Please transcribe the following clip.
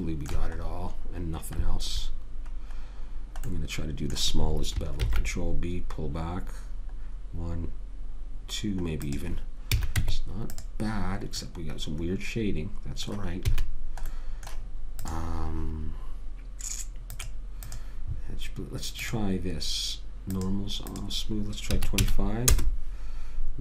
We got it all and nothing else. I'm going to try to do the smallest bevel. Control B, pull back. 1, 2, maybe even. It's not bad, except we got some weird shading. That's all right. Let's try this. Normals, auto smooth. Let's try 25.